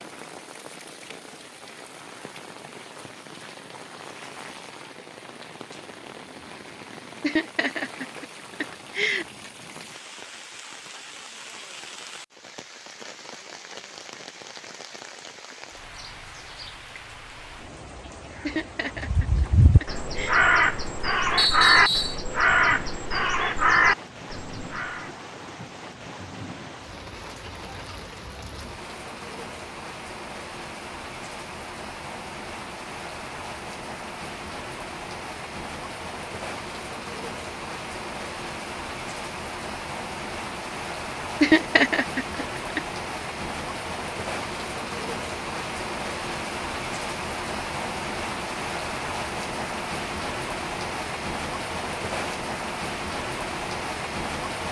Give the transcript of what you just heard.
(no speech)